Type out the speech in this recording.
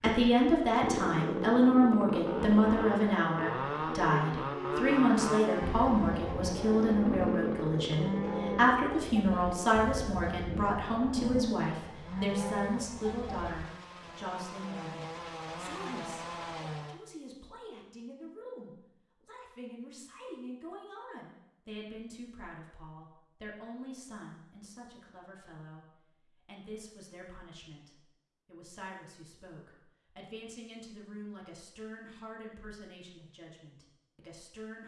At the end of that time, Eleanor Morgan, the mother of an owl, died. 3 months later, Paul Morgan was killed in a railroad collision. After the funeral, Silas Morgan brought home to his wife their son's little daughter, Jocelyn Morgan. Silas, Josie is play acting in the room, laughing and reciting and going on. They had been too proud of Paul, their only son and such a clever fellow, and this was their punishment. It was Cyrus who spoke, advancing into the room like a stern, hard impersonation of judgment. Like a stern,